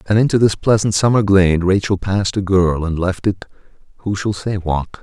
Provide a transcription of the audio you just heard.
And into this pleasant summer glade Rachel passed a girl, and left it, who shall say what?